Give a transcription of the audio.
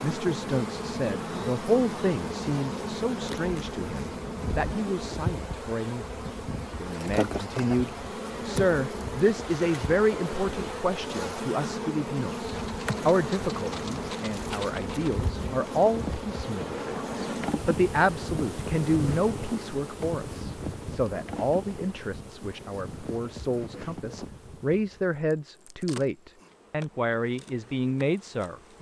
Mr. Stokes said the whole thing seemed so strange to him that he was silent for a moment. Then the man continued, "Sir, this is a very important question to us Filipinos. Our difficulties and our ideals are all piecemeal, but the Absolute can do no piecework for us, so that all the interests which our poor souls compass raise their heads too late." "Enquiry is being made, sir."